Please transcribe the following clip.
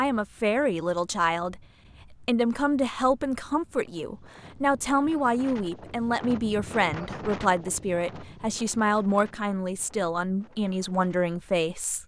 I am a fairy, little child, and am come to help and comfort you. Now tell me why you weep, and let me be your friend," replied the spirit, as she smiled more kindly still on Annie's wondering face.